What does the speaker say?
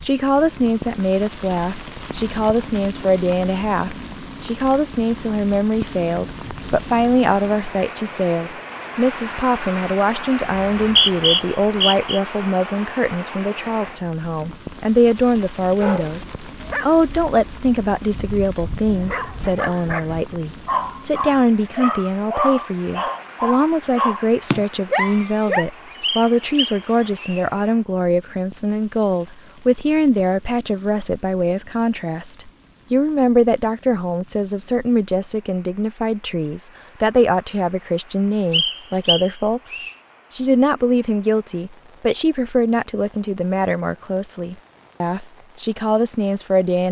She called us names that made us laugh. She called us names for a day and a half. She called us names till her memory failed, but finally out of our sight she sailed. Mrs. Popham had washed and ironed and treated the old white ruffled muslin curtains from their Charlestown home, and they adorned the far windows. "Oh, don't let's think about disagreeable things," said Eleanor lightly. "Sit down and be comfy, and I'll play for you." The lawn looked like a great stretch of green velvet, while the trees were gorgeous in their autumn glory of crimson and gold, with here and there a patch of russet by way of contrast. "You remember that Dr. Holmes says of certain majestic and dignified trees that they ought to have a Christian name, like other folks?" She did not believe him guilty, but she preferred not to look into the matter more closely. She called us names for a day and